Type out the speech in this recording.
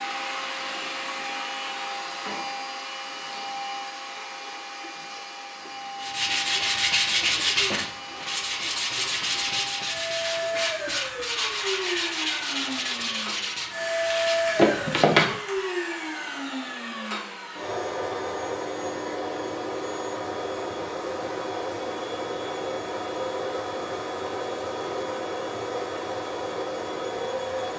(no speech)